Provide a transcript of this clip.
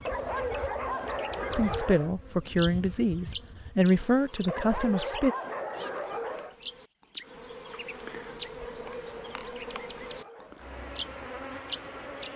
spittle for curing disease, and refer to the custom of spit.